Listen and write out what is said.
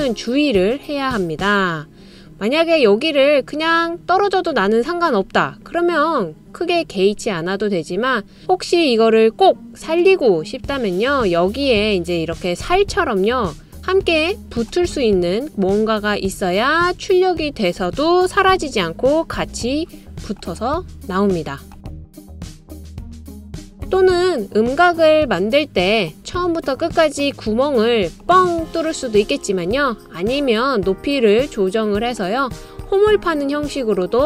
주의를 해야 합니다. 만약에 여기를 그냥 떨어져도 나는 상관없다 그러면 크게 개의치 않아도 되지만, 혹시 이거를 꼭 살리고 싶다면요, 여기에 이제 이렇게 살처럼요 함께 붙을 수 있는 뭔가가 있어야 출력이 돼서도 사라지지 않고 같이 붙어서 나옵니다. 또는 음각을 만들 때 처음부터 끝까지 구멍을 뻥 뚫을 수도 있겠지만요, 아니면 높이를 조정을 해서요 호물 파는 형식으로도